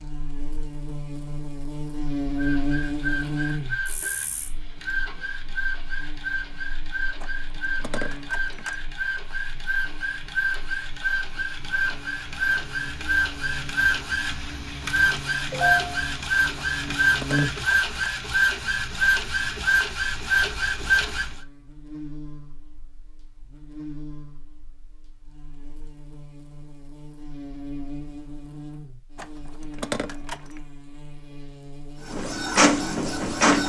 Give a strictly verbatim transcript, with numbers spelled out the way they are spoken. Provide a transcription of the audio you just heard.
(no speech)